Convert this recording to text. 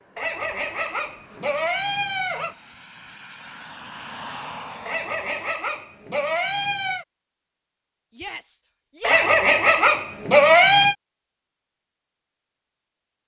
Yes! Yes!